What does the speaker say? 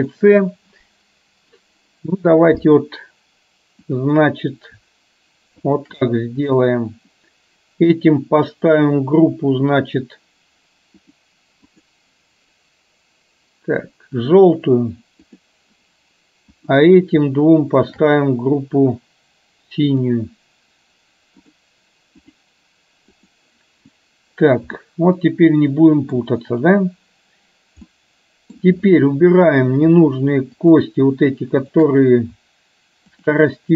C. Ну, давайте вот, значит, вот так сделаем. Этим поставим группу, значит, так, желтую. А этим двум поставим группу синюю. Так, вот теперь не будем путаться, да? Теперь убираем ненужные кости, вот эти, которые второстепенные.